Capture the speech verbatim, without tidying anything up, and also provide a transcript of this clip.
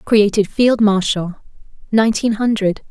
Created Field Marshal, nineteen hundred.